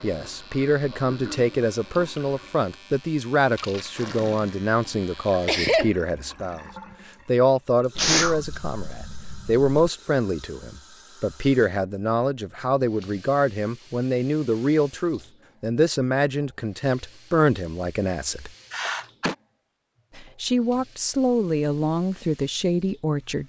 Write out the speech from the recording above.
Yes, Peter had come to take it as a personal affront that these radicals should go on denouncing the cause which Peter had espoused. They all thought of Peter as a comrade. They were most friendly to him. But Peter had the knowledge of how they would regard him when they knew the real truth, and this imagined contempt burned him like an acid. She walked slowly along through the shady orchard.